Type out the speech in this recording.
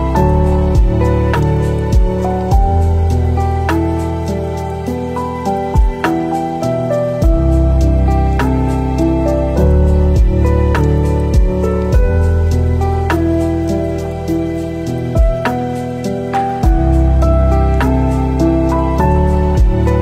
(no speech)